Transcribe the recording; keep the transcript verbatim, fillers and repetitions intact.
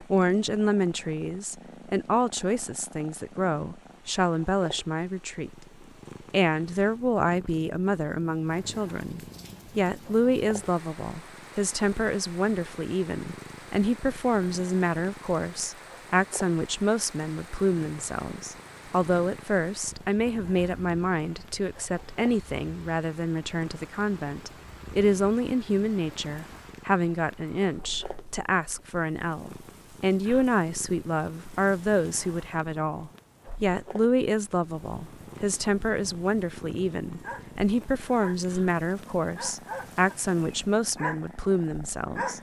Orange and lemon trees, and all choicest things that grow, shall embellish my retreat. And there will I be a mother among my children. Yet Louis is lovable, his temper is wonderfully even, and he performs as a matter of course acts on which most men would plume themselves, although at first I may have made up my mind to accept anything rather than return to the convent. It is only in human nature, having got an inch, to ask for an ell. And you and I, sweet love, are of those who would have it all. Yet Louis is lovable, his temper is wonderfully even, and he performs as a matter of course acts on which most men would plume themselves,